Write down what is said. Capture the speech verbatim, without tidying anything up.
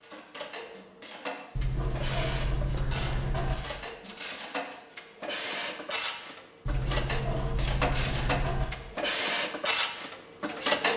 (no speech)